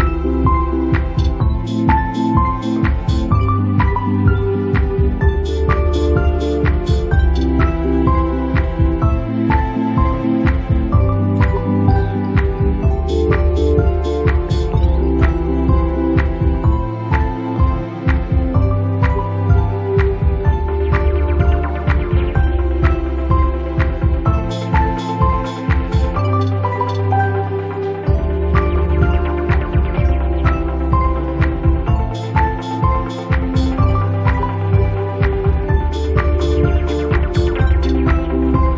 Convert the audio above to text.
(no speech)